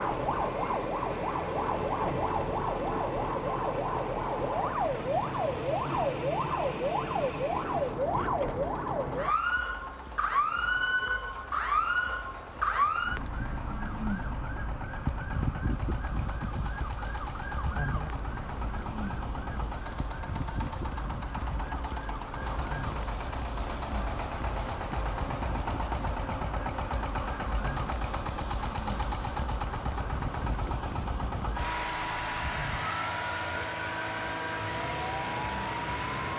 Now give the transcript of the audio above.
(no speech)